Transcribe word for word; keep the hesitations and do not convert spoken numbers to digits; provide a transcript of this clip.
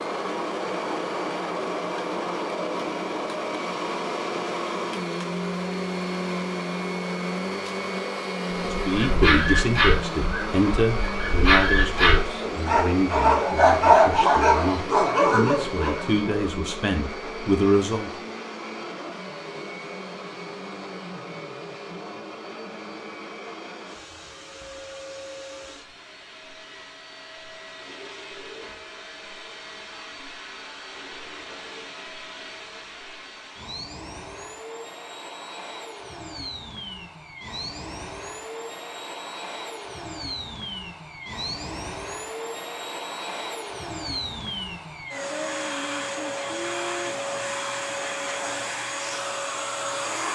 Equally disinterested, enter Ronaldo's horse and bring him while he pushed the run off. In this way, two days were spent with a result.